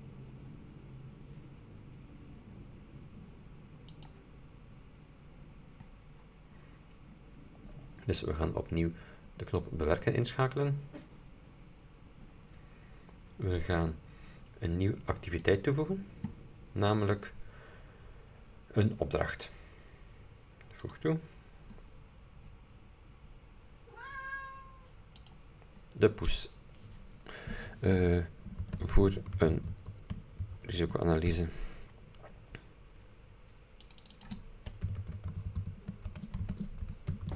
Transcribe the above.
Dus we gaan opnieuw de knop bewerken inschakelen. We gaan een nieuwe activiteit toevoegen, namelijk een opdracht. Voeg toe. De poes. Voor een risicoanalyse.